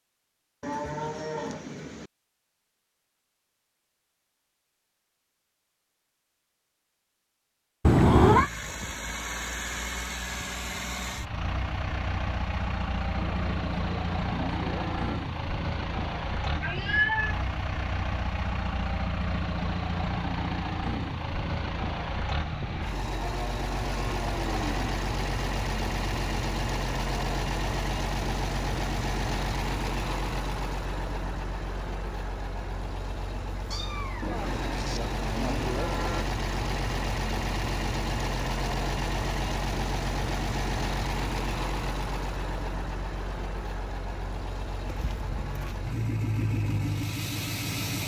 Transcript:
(no speech)